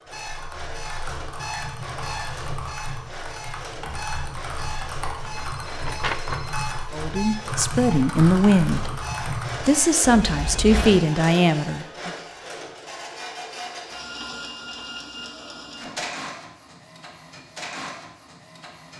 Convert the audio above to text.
Splitting in the wind. This is sometimes 2 feet in diameter.